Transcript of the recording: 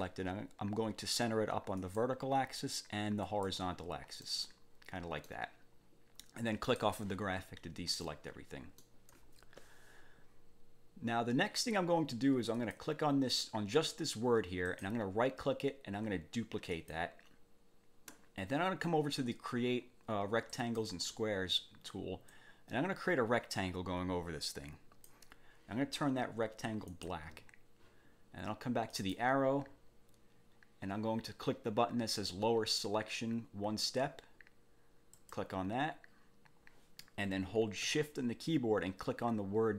selected. I'm going to center it up on the vertical axis and the horizontal axis, kind of like that. And then click off of the graphic to deselect everything. Now the next thing I'm going to do is I'm going to click on just this word here, and I'm going to right click it and I'm going to duplicate that. And then I'm going to come over to the Create Rectangles and Squares tool, and I'm going to create a rectangle going over this thing. I'm going to turn that rectangle black. And then I'll come back to the arrow, and I'm going to click the button that says Lower Selection 1 step. Click on that, and then hold Shift on the keyboard and click on the word